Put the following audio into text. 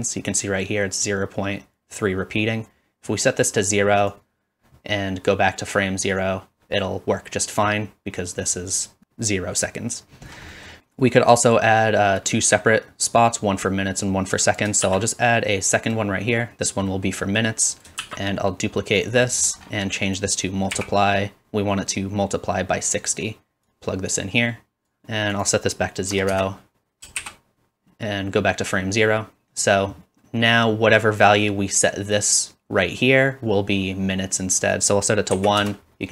So you can see right here, it's 0.3 repeating. If we set this to 0 and go back to frame 0, it'll work just fine because this is 0 seconds. We could also add 2 separate spots, one for minutes and one for seconds. So I'll just add a second one right here. This one will be for minutes, and I'll duplicate this and change this to multiply. We want it to multiply by 60. Plug this in here, and I'll set this back to 0 and go back to frame 0. So now whatever value we set this right here will be minutes instead. So I'll set it to 1.